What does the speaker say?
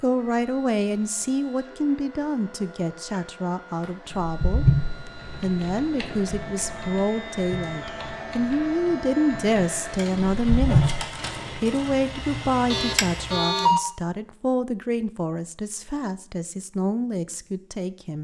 Go right away and see what can be done to get Chatra out of trouble. And then, because it was broad daylight and he really didn't dare stay another minute, he waved goodbye to Chatra and started for the green forest as fast as his long legs could take him.